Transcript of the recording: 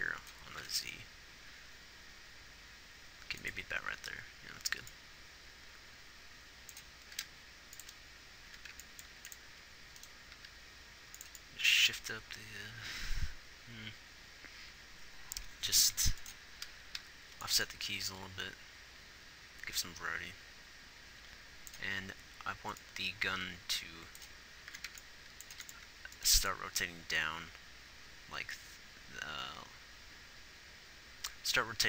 0 on the Z. Okay, maybe about right there. Yeah, that's good. Just shift up the just offset the keys a little bit, give some variety. And I want the gun to start rotating down, like start rotating